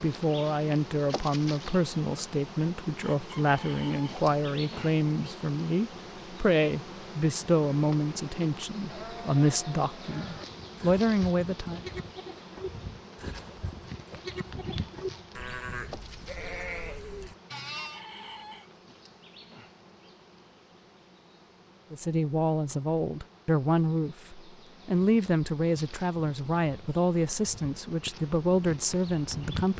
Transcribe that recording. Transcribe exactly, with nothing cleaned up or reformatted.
before I enter upon the personal statement which your flattering inquiry claims from me, pray bestow a moment's attention on this document." Loitering away the time. The city wall as of old, under one roof, and leave them to raise a travelers' riot with all the assistance which the bewildered servants of the company